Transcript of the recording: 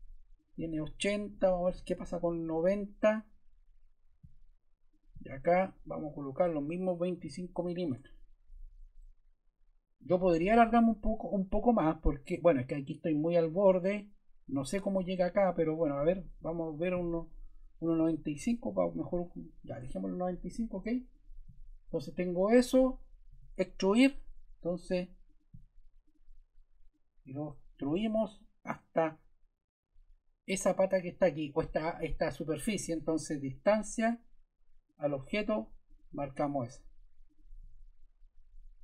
Tiene 80, vamos a ver qué pasa con 90. Y acá vamos a colocar los mismos 25 milímetros. Yo podría alargarme un poco más porque, bueno, es que aquí estoy muy al borde. No sé cómo llega acá, pero bueno, a ver, vamos a ver unos 95, para mejor, ya, dejémoslo 95, ok. Entonces tengo eso, extruir, entonces lo extruimos hasta esa pata que está aquí, o esta superficie. Entonces distancia al objeto, marcamos esa.